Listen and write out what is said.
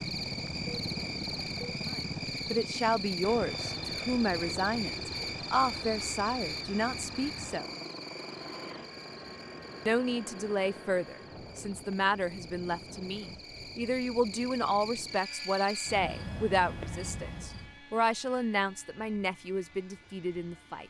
But it shall be yours, to whom I resign it. Ah, fair sire, do not speak so. No need to delay further, since the matter has been left to me. Either you will do in all respects what I say, without resistance, or I shall announce that my nephew has been defeated in the fight.